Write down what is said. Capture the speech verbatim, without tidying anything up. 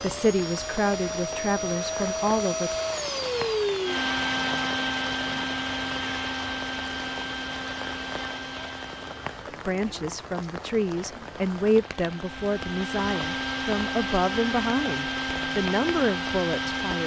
The city was crowded with travelers from all over. Branches from the trees and waved them before the Messiah from above and behind. The number of bullets fired